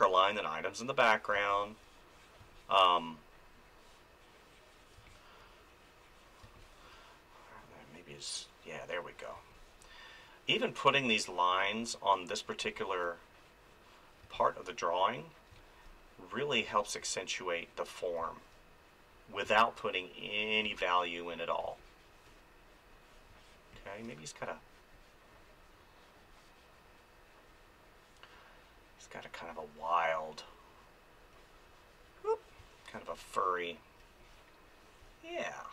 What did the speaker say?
line than items in the background. Maybe it's, yeah, there we go. Even putting these lines on this particular part of the drawing really helps accentuate the form without putting any value in at all. Okay, maybe he's got a kind of a wild, kind of a furry, yeah,